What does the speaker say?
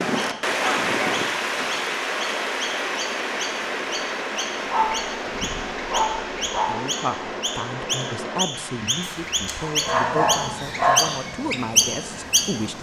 Time to campus absolutely compelled to devote myself to one or two of my guests who wish to